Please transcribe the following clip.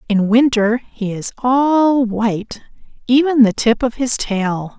In winter, he is all white, even the tip of his tail.